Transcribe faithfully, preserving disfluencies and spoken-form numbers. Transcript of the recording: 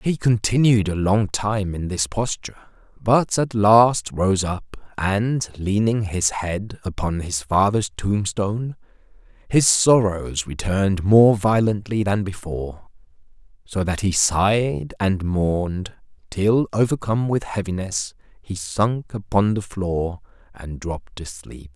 He continued a long time in this posture, but at last rose up, and, leaning his head upon his father's tombstone, his sorrows returned more violently than before, so that he sighed and mourned, till, overcome with heaviness, he sunk upon the floor and dropped asleep.